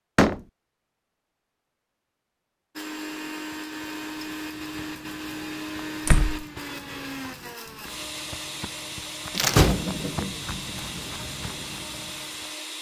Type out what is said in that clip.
(no speech)